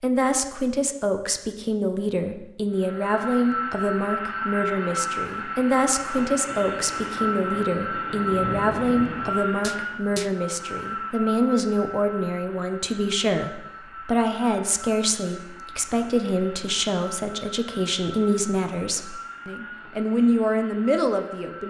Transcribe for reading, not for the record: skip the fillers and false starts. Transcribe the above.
And thus Quintus Oakes became the leader in the unraveling of the Mark murder mystery. The man was no ordinary one, to be sure, but I had scarcely expected him to show such education in these matters. And when you are in the middle of the open